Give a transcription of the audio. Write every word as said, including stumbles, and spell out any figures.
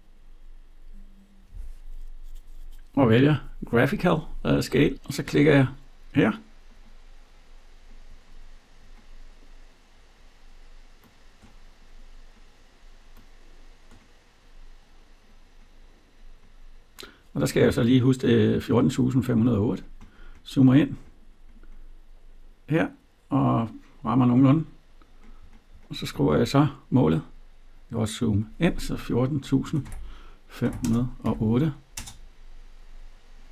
Og vælger Graphical uh, Scale, og så klikker jeg her. Og der skal jeg så lige huske fjorten tusind fem hundrede og otte. Zoomer ind her og rammer nogenlunde. Og så skruer jeg så målet. Jeg kan også zoome ind, så fjorten tusind fem hundrede og otte.